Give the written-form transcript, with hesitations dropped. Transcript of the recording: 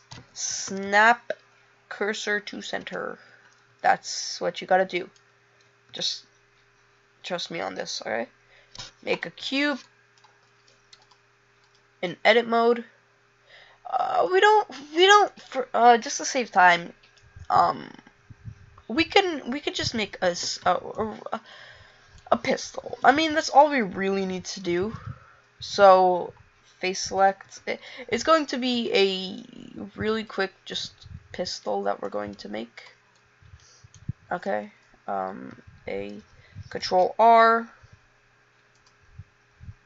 snap cursor to center. That's what you gotta do. Just trust me on this, alright? Make a cube in edit mode. Just to save time, we could just make us a pistol. I mean, that's all we really need to do. So face select. It's going to be a really quick just pistol that we're going to make. Okay. A Control R.